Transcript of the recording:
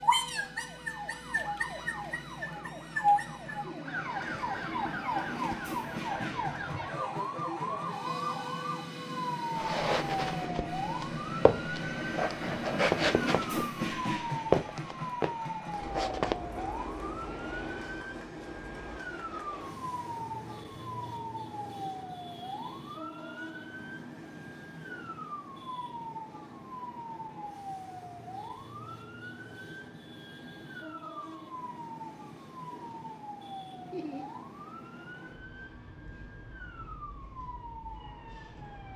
(no speech)